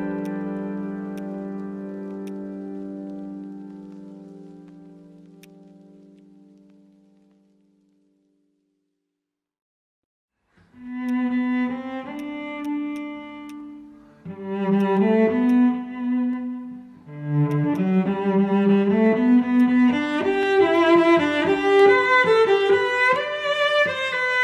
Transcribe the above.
(no speech)